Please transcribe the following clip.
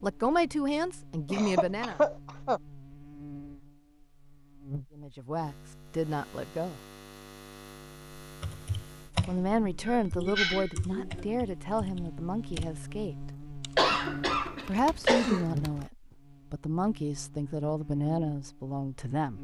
Let go my 2 hands and give me a banana. The image of wax did not let go. When the man returned, the little boy did not dare to tell him that the monkey had escaped. Perhaps you do not know it, but the monkeys think that all the bananas belong to them.